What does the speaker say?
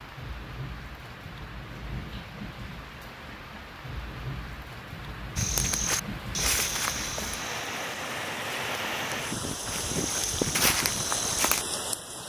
(no speech)